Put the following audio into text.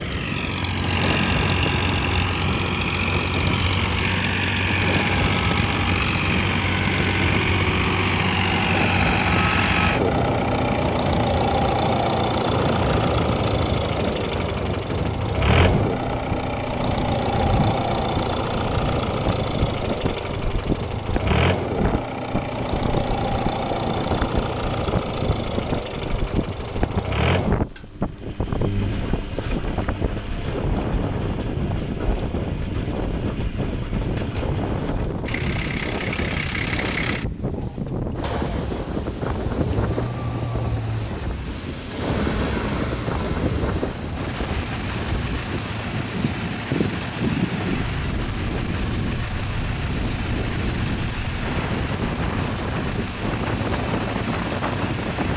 (no speech)